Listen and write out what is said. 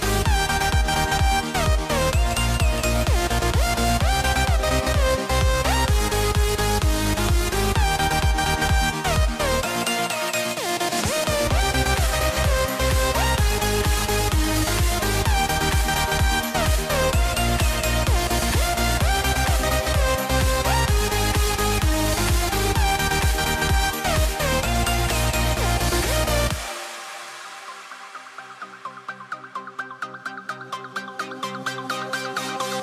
(no speech)